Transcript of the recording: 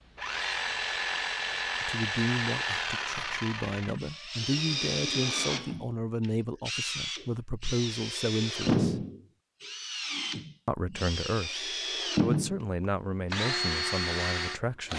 To redeem one act of treachery by another, and do you dare to insult the honor of a naval officer with a proposal so infamous? Not return to Earth. It would certainly not remain motionless on the line of attraction.